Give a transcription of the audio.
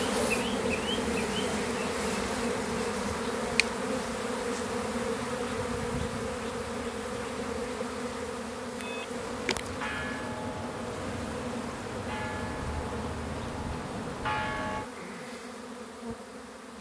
(no speech)